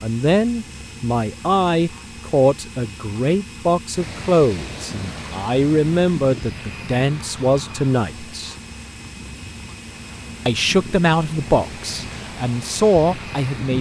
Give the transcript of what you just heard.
And then my eye caught a great box of clothes, and I remembered that the dance was tonight. I shook them out of the box and saw I had made